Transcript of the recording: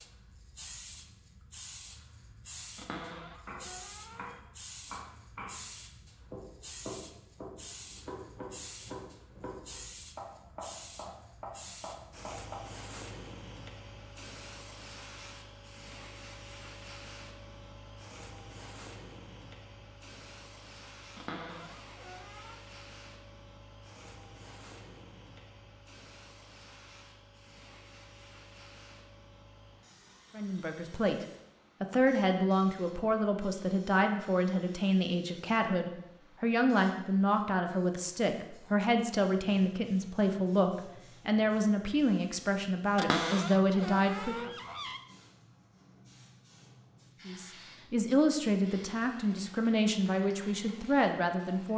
Brandenburger's plate. A third head belonged to a poor little puss that had died before it had attained the age of cathood. Her young life had been knocked out of her with a stick. Her head still retained the kitten's playful look, and there was an appealing expression about it, as though it had died quickly. Is illustrated the tact and discrimination by which we should thread rather than force